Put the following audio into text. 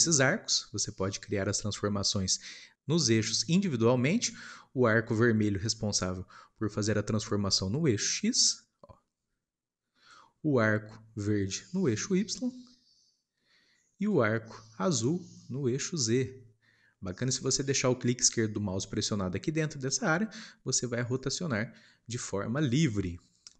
esses arcos, você pode criar as transformações nos eixos individualmente. O arco vermelho responsável por fazer a transformação no eixo X, ó. O arco verde no eixo Y e o arco azul no eixo Z. Bacana, se você deixar o clique esquerdo do mouse pressionado aqui dentro dessa área, você vai rotacionar de forma livre.